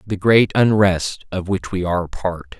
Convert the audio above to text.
the great unrest of which we are a part.